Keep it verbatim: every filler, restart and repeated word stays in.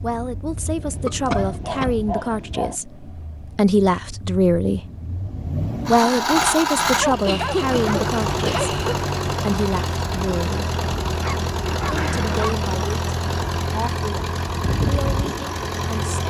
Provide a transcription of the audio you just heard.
Well, it will save us the trouble of carrying the cartridges. And he laughed drearily. Well, it will save us the trouble of carrying the cartridges. And he laughed drearily. Into the game by week, half week, we are weeping and